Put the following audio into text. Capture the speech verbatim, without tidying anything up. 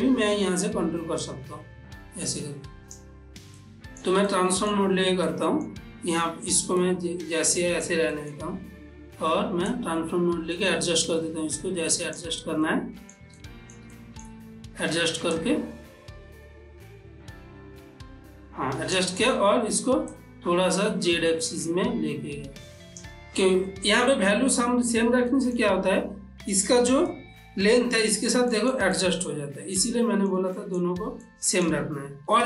मैं यहाँ से कंट्रोल कर सकता हूँ ऐसे करके। तो मैं ट्रांसफॉर्म मोड ले करता हूँ, यहाँ इसको मैं जैसे ऐसे रहने देता हूँ और मैं ट्रांसफॉर्म मोड लेके एडजस्ट कर देता हूँ। इसको जैसे एडजस्ट करना है एडजस्ट करके, हाँ एडजस्ट किया और इसको थोड़ा सा जेड एक्सिस में लेके गया। क्यों यहाँ पे वैल्यू सम सेम रखने से क्या होता है, इसका जो लेंथ है इसके साथ देखो एडजस्ट हो जाता है, इसीलिए मैंने बोला था दोनों को सेम रखना है। और